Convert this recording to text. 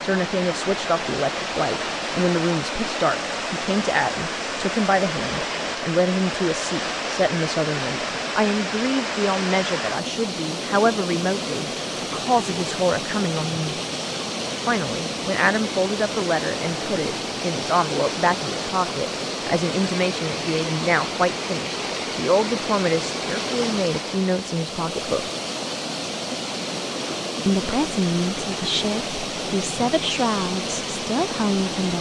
Sir Nathaniel switched off the electric light, and when the room was pitch dark, he came to Adam, took him by the hand, and led him to a seat set in the southern window. I am grieved beyond measure that I should be, however remotely, the cause of his horror coming on me. Finally, when Adam folded up the letter and put it, in its envelope, back in his pocket, as an intimation that he had now quite finished, the old diplomatist carefully made a few notes in his pocketbook. In the presence of the ship, whose severed shrouds still hung from the